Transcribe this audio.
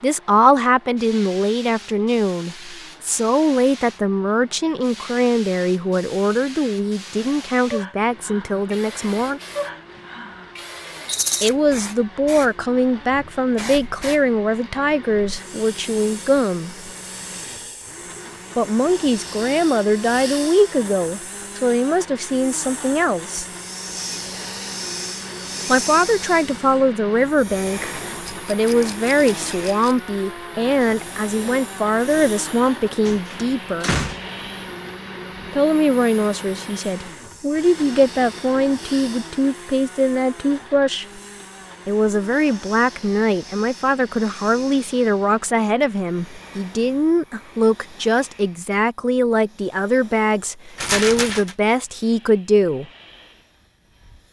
This all happened in the late afternoon. So late that the merchant in Cranberry who had ordered the wheat didn't count his bags until the next morning. It was the boar coming back from the big clearing where the tigers were chewing gum. But Monkey's grandmother died a week ago, so they must have seen something else. My father tried to follow the riverbank, but it was very swampy, and as he went farther, the swamp became deeper. "Tell me, Rhinoceros," he said, "where did you get that fine tube with toothpaste and that toothbrush?" It was a very black night, and my father could hardly see the rocks ahead of him. He didn't look just exactly like the other bags, but it was the best he could do.